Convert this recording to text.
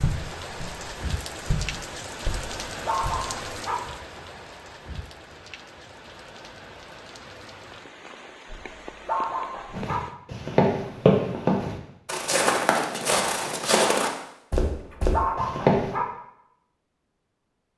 (no speech)